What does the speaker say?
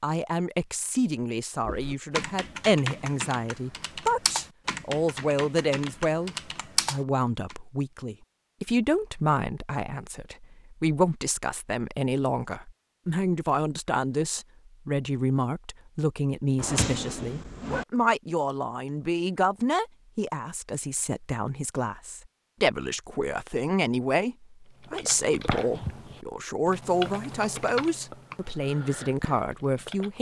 I am exceedingly sorry you should have had any anxiety, but all's well that ends well. I wound up weakly. If you don't mind, I answered, we won't discuss them any longer. Hanged if I understand this, Reggie remarked, looking at me suspiciously. What might your line be, governor? He asked as he set down his glass. Devilish queer thing, anyway. I say, Paul, you're sure it's all right, I suppose? A plain visiting card where a few